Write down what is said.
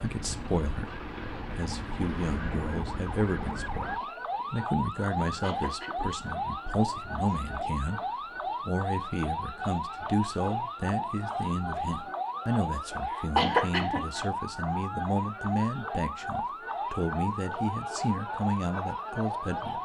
I could spoil her, as few young girls have ever been spoiled, and I couldn't regard myself as personally repulsive. No man can, or if he ever comes to do so, that is the end of him. I know that sort of feeling came to the surface in me the moment the man Bagshot told me that he had seen her coming out of that girl's bedroom.